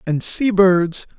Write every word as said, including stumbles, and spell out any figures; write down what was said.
and seabirds